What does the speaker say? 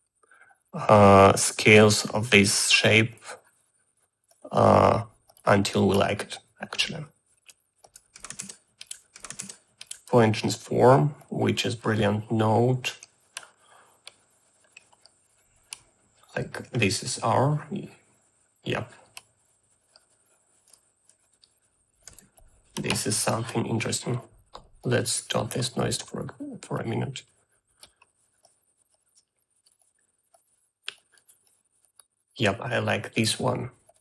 scales of this shape until we like it, actually. Point transform, which is brilliant node. Like this is R. Yep. This is something interesting. Let's stop this noise for a minute. Yep, I like this one.